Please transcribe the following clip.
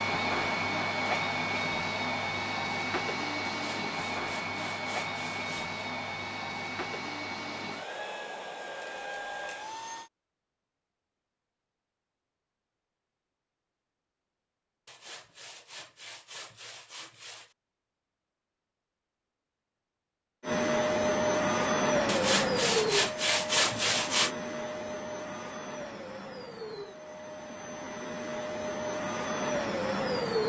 (no speech)